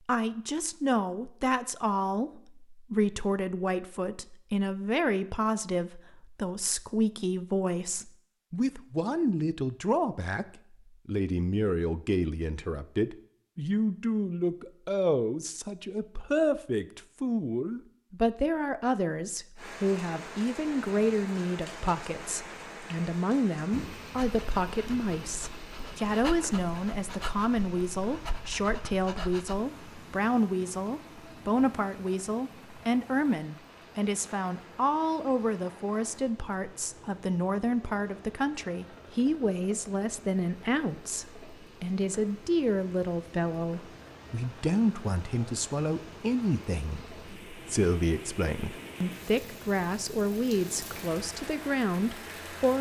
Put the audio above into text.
I just know, that's all, retorted Whitefoot in a very positive, though squeaky voice. With one little drawback, Lady Muriel gaily interrupted. You do look, oh, such a perfect fool. But there are others who have even greater need of pockets, and among them are the pocket mice. Shadow is known as the common weasel, short-tailed weasel, brown weasel, Bonaparte weasel, and ermine, and is found all over the forested parts of the northern part of the country. He weighs less than an ounce, and is a dear little fellow. We don't want him to swallow anything, Sylvie explained. Thick grass or weeds close to the ground